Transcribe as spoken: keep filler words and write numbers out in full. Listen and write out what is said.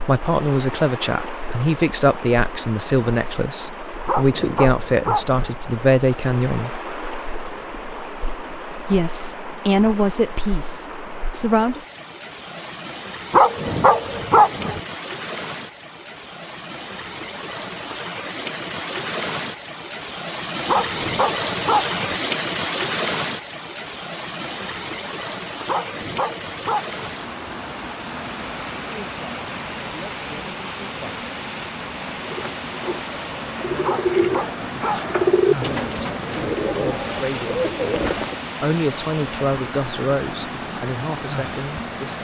My partner was a clever chap, and he fixed up the axe and the silver necklace, and we took the outfit and started for the Verde Canyon. Yes, Anna was at peace. Surrounded Only a tiny cloud of dust arose, and in half a second, this